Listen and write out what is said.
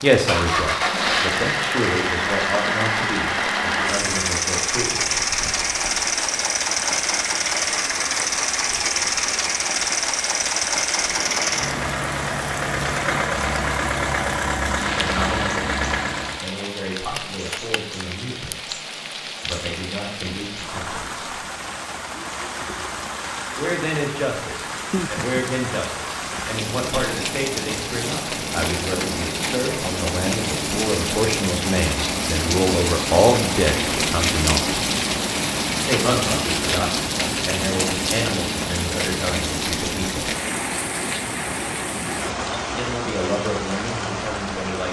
Yes, I regret. But that truly is what ought not to be, as the argument is so true. They may very possibly afford to amuse me, but they do not conduce to justice. Where then is justice? And where is injustice? And in what part of the state do they spring up? I would rather be a serf on the land of a poor and portionless man than rule over all the dead who come to know. They run from this justice, and there will be animals within the better times of the people. It will be a lover of learning who doesn't really like